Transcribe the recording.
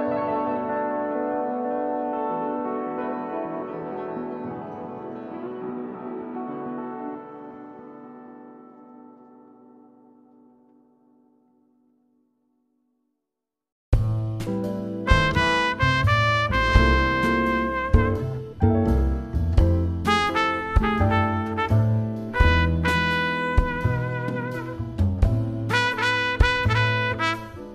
(no speech)